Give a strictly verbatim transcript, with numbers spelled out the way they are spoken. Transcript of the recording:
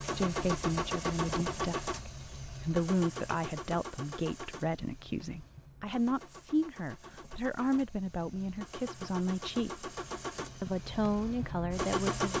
stood facing each other in the deep dusk, and the wounds that I had dealt them gaped red and accusing. I had not seen her, but her arm had been about me and her kiss was on my cheek. Of a tone and color that would have